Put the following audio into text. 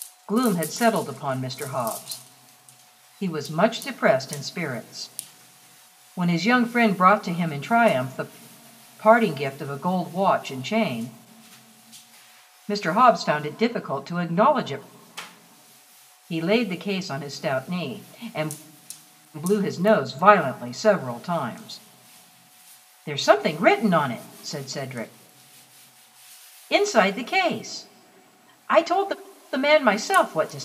Gloom had settled upon Mr. Hobbs. He was much depressed in spirits. When his young friend brought to him in triumph the parting gift of a gold watch and chain, Mr. Hobbs found it difficult to acknowledge it. He laid the case on his stout knee and blew his nose violently several times. "There's something written on it," said Cedric. "Inside the case. I told the man myself what to